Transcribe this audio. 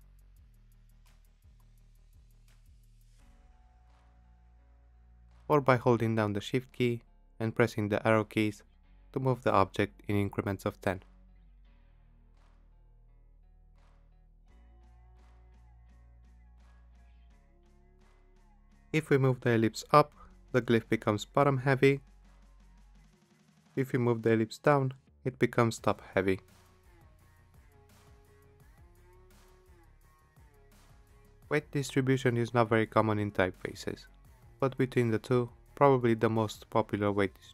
or by holding down the Shift key and pressing the arrow keys to move the object in increments of 10. If we move the ellipse up, the glyph becomes bottom heavy. If we move the ellipse down, it becomes top heavy. Weight distribution is not very common in typefaces, but between the two, probably the most popular weight